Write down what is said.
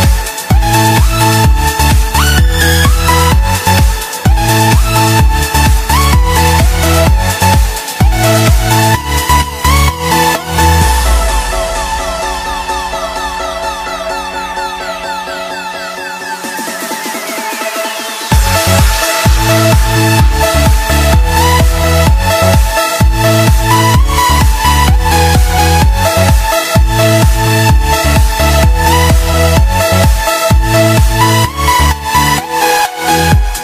(no speech)